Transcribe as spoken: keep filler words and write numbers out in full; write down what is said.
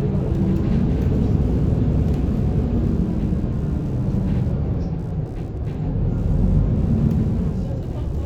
(no speech)